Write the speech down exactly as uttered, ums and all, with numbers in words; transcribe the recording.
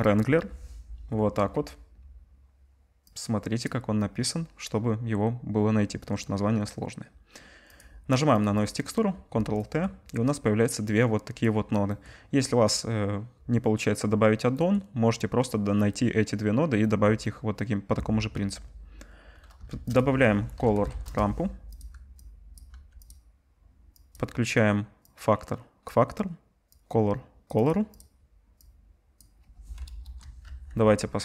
Wrangler. Вот так вот. Смотрите, как он написан, чтобы его было найти, потому что название сложное. Нажимаем на Noise текстуру, контрол тэ, и у нас появляются две вот такие вот ноды. Если у вас э, не получается добавить аддон, можете просто найти эти две ноды и добавить их вот таким, по такому же принципу. Добавляем Color рампу. Подключаем фактор к фактору, Color к Color. Давайте посмотрим.